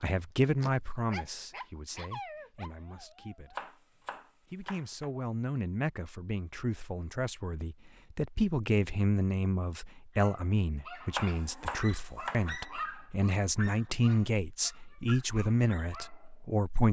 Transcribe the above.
"I have given my promise," he would say, "and I must keep it." He became so well known in Mecca for being truthful and trustworthy that people gave him the name of El Amin, which means the truthful, and has 19 gates, each with a minaret or pointed